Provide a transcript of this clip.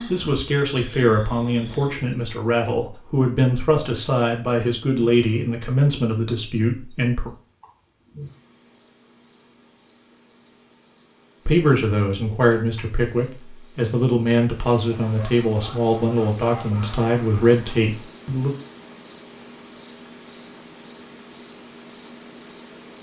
This was scarcely fair upon the unfortunate Mr. Rattle, who had been thrust aside by his good lady in the commencement of the dispute, and "Papers are those?" inquired Mr. Pickwick, as the little man deposited on the table a small bundle of documents tied with red tape.